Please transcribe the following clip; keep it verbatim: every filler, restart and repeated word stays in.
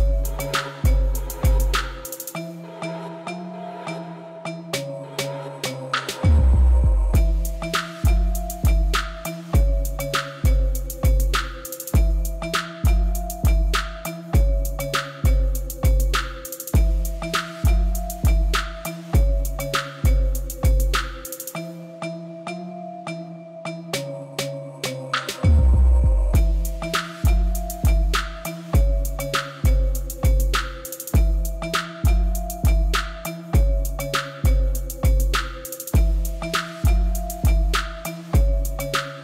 (no speech)